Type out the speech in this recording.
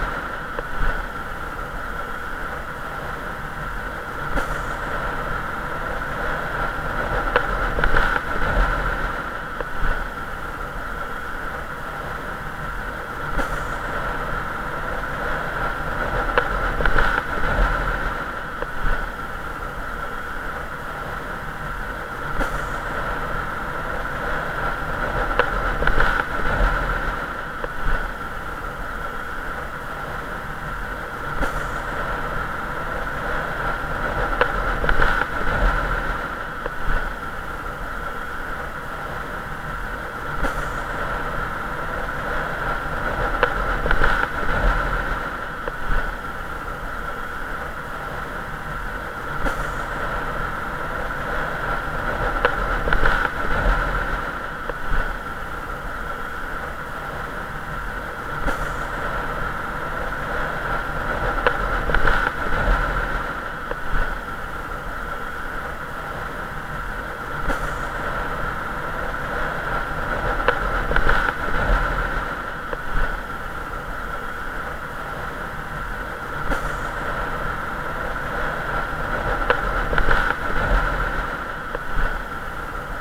(no speech)